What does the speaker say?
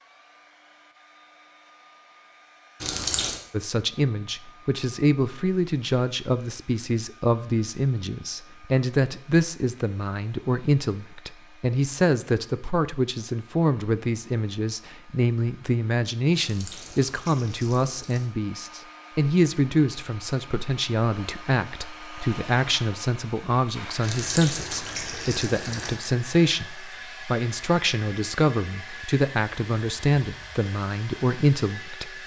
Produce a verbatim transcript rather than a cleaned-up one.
with such image, which is able freely to judge of the species of these images, and that this is the mind or intellect. And he says that the part which is informed with these images, namely the imagination, is common to us and beasts. And he is reduced from such potentiality to act, to the action of sensible objects on his senses, and to the act of sensation, by instruction or discovery, to the act of understanding, the mind or intellect.